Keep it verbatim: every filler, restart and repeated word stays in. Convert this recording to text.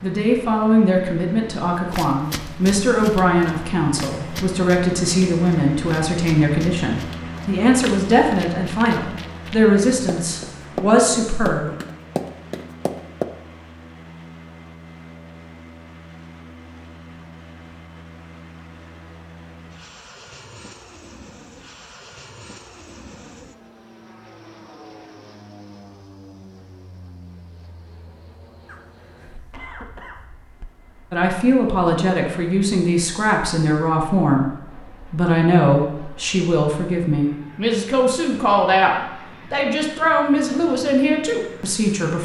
The day following their commitment to Occoquan, Mister O'Brien of Council was directed to see the women to ascertain their condition. The answer was definite and final. Their resistance was superb. But I feel apologetic for using these scraps in their raw form. But I know she will forgive me. Missus Kosu called out. They've just thrown Miss Lewis in here too. Procedure before